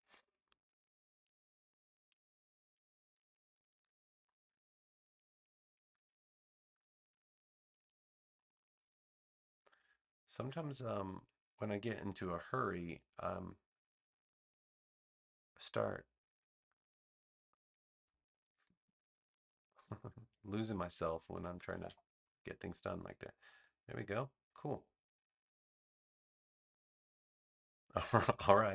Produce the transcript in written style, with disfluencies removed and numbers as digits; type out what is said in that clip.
Sometimes when I get into a hurry, start losing myself when I'm trying to get things done like that. There we go. Cool. All right.